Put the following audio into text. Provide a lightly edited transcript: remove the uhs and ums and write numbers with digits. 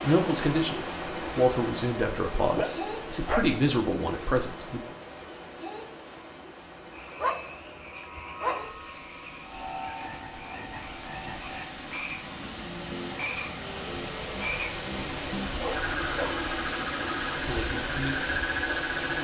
Noble's condition, Walter resumed after a pause, is a pretty miserable one at present.